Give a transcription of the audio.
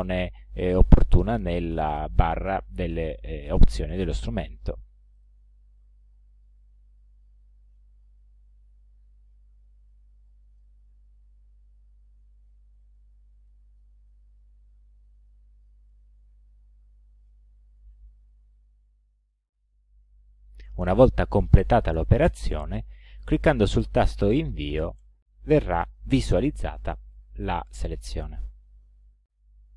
opportuna nella barra delle opzioni dello strumento. Una volta completata l'operazione, cliccando sul tasto Invio verrà visualizzata la selezione.